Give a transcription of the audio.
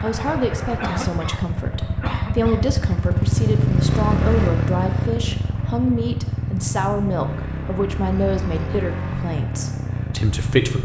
I was hardly expecting so much comfort. The only discomfort proceeded from the strong odor of dried fish, hung meat, and sour milk, of which my nose made bitter complaints. Tempter fit for